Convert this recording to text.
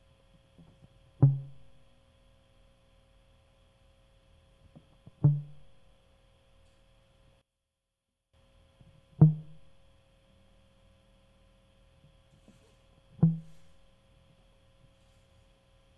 (no speech)